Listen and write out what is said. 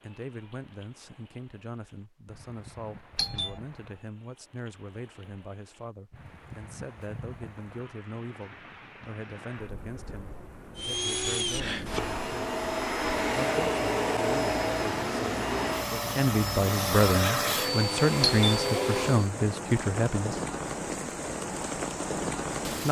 And David went thence, and came to Jonathan, the son of Saul, and lamented to him what snares were laid for him by his father, and said that though he had been guilty of no evil, nor had offended against him, yet he was very jealous. Was envied by his brethren, when certain dreams had foreshown his future happiness.